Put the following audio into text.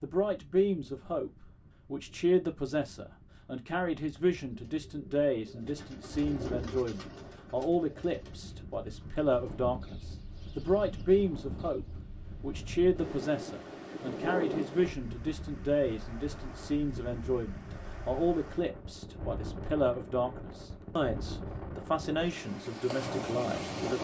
The bright beams of hope, which cheered the possessor and carried his vision to distant days and distant scenes of enjoyment, are all eclipsed by this pillar of darkness. The bright beams of hope, which cheered the possessor and carried his vision to distant days and distant scenes of enjoyment, are all eclipsed by this pillar of darkness. Besides, the fascinations of domestic life would have